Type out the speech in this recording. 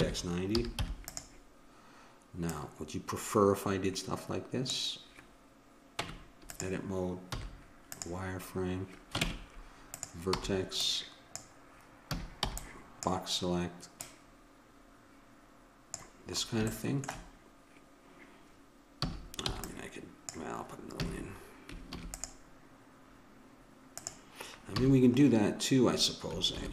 X90. Now, would you prefer if I did stuff like this? Edit mode, wireframe, vertex, box select, this kind of thing. I mean, I could, well, I'll put another one in. I mean, we can do that too, I suppose.